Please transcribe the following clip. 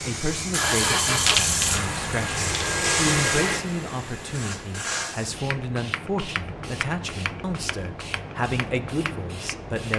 A person of greater aspect and discretion, who embracing an opportunity has formed an unfortunate attachment. Monster, having a good voice but no